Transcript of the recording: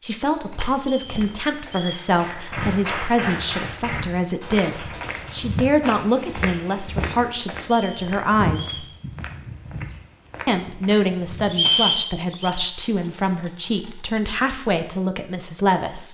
She felt a positive contempt for herself that his presence should affect her as it did. She dared not look at him lest her heart should flutter to her eyes. Kemp, noting the sudden flush that had rushed to and from her cheek, turned halfway to look at Mrs. Levis.